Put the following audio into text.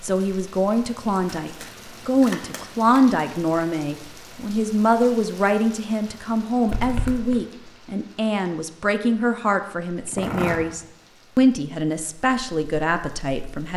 So he was going to Klondike, Nora May, when his mother was writing to him to come home every week, and Anne was breaking her heart for him at St. Mary's. Quinty had an especially good appetite from